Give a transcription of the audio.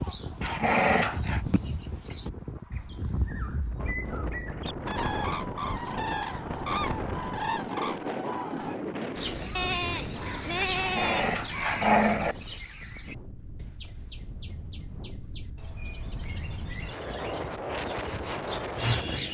(no speech)